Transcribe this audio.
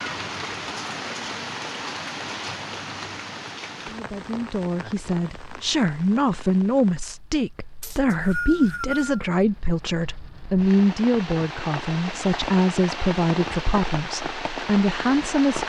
The bedroom door, he said. Sure enough, and no mistake. There her be, dead as a dried pilchard. A mean deal board coffin, such as is provided for paupers, and the handsomest